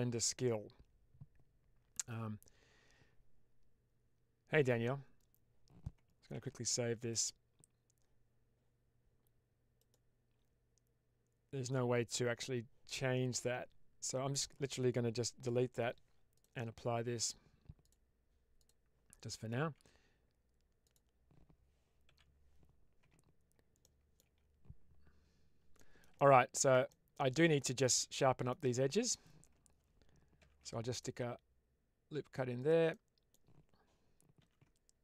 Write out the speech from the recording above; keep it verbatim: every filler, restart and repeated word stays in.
and a skill. Um, hey Daniel, just going to quickly save this. There's no way to actually change that, so I'm just literally going to just delete that and apply this just for now. All right, so I do need to just sharpen up these edges. So I'll just stick a loop cut in there.